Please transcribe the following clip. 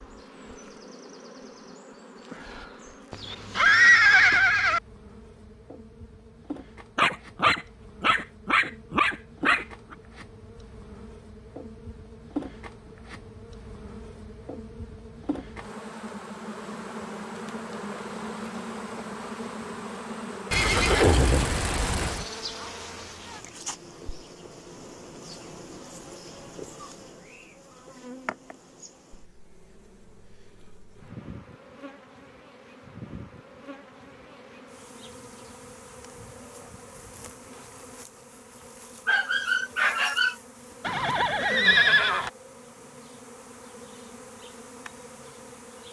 (no speech)